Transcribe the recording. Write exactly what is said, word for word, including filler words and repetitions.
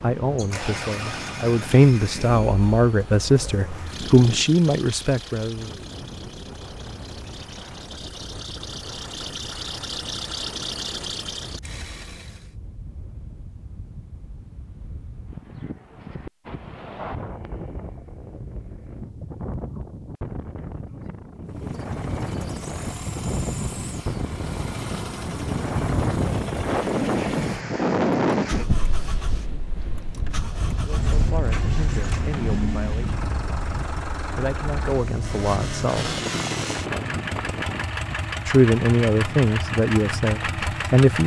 I own this way. I would fain bestow on Margaret a sister, whom she might respect rather than... I cannot go against the law itself, true than any other things that you have said. And if you